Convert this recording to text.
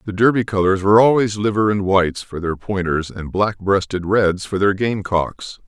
The Derby colors were always liver and whites for their pointers and black-breasted reds for their gamecocks.